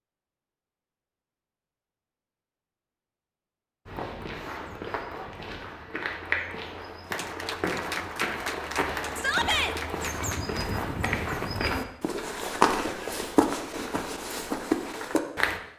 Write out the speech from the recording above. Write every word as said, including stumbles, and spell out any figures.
(no speech)